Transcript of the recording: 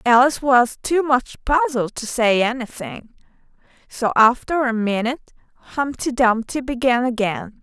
Alice was too much puzzled to say anything. So after a minute, Humpty Dumpty began again.